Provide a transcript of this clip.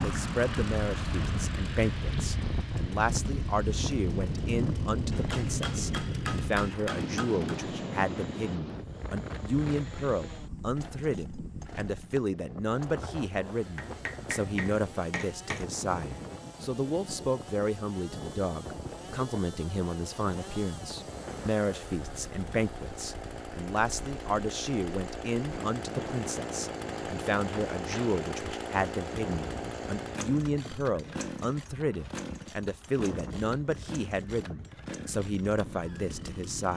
They spread the merit feasts and banquets, and lastly Ardashir went in unto the princess, and found her a jewel which had been hidden, an union pearl, unthreaded, and a filly that none but he had ridden. So he notified this to his side. So the wolf spoke very humbly to the dog, complimenting him on his fine appearance, marriage feasts and banquets, and lastly Ardashir went in unto the princess, and found her a jewel which had been hidden, an union pearl, unthreaded, and a filly that none but he had ridden. So he notified this to his side.